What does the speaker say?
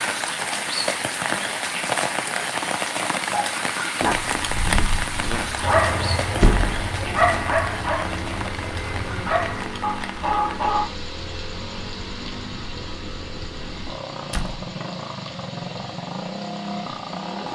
(no speech)